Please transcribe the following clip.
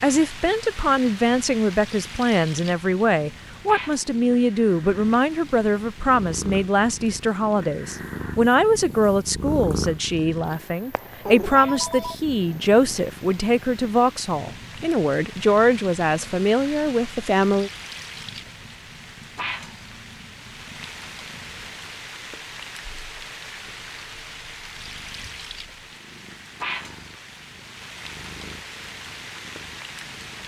As if bent upon advancing Rebecca's plans in every way, what must Amelia do but remind her brother of a promise made last Easter holidays? "When I was a girl at school," said she, laughing, "a promise that he, Joseph, would take her to Vauxhall." In a word, George was as familiar with the family